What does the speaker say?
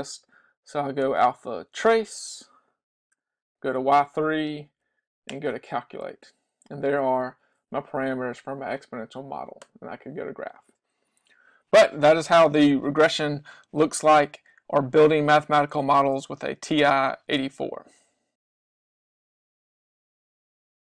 So I'll go alpha trace, go to Y3, and go to calculate. And there are my parameters for my exponential model. And I can go to graph. But that is how the regression looks like, or building mathematical models with a TI-84.